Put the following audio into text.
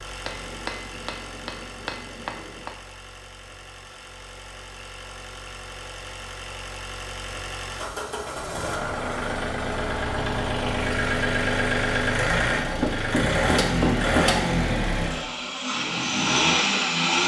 (no speech)